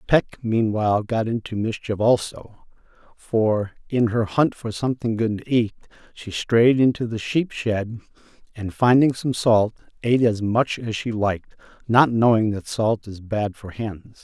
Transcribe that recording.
Peck, meanwhile, got into mischief also, for in her hunt for something good to eat, she strayed into the sheep shed, and finding some salt, ate as much as she liked, not knowing that salt is bad for hens.